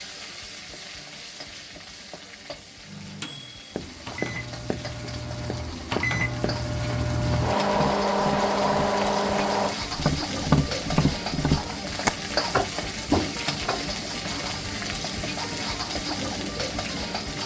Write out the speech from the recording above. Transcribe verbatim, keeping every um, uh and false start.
(no speech)